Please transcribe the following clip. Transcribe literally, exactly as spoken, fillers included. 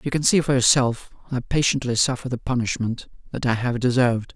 You can see for yourself I patiently suffer the punishment that I have deserved.